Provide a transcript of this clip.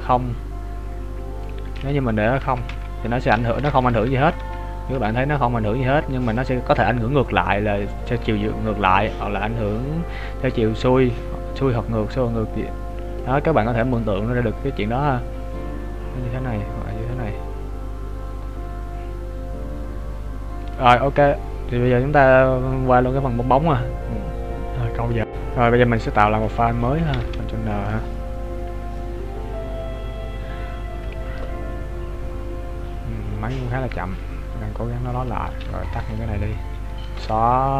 không. Nếu như mình để nó không thì nó sẽ nó không ảnh hưởng gì hết. Như các bạn thấy nó không ảnh hưởng gì hết, nhưng mà nó sẽ có thể ảnh hưởng ngược lại là theo chiều ngược lại, hoặc là ảnh hưởng theo chiều xuôi hoặc ngược, xuôi hoặc ngược gì đó. Các bạn có thể mường tượng ra được cái chuyện đó như thế này hoặc như thế này. Rồi ok, thì bây giờ chúng ta qua luôn cái phần bong bóng câu giờ. Rồi bây giờ mình sẽ tạo lại một file mới ha, Ctrl N ha. Máy cũng khá là chậm, đang cố gắng nó nói lại. Rồi tắt những cái này đi, xóa